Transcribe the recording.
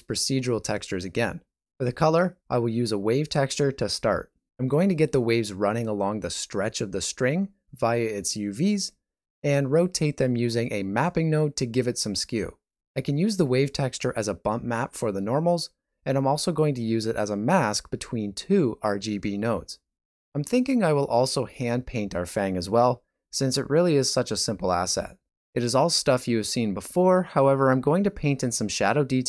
procedural textures again. For the color, I will use a wave texture to start. I'm going to get the waves running along the stretch of the string via its UVs and rotate them using a mapping node to give it some skew. I can use the wave texture as a bump map for the normals, and I'm also going to use it as a mask between two RGB nodes. I'm thinking I will also hand paint our fang as well, since it really is such a simple asset. It is all stuff you have seen before, however I'm going to paint in some shadow details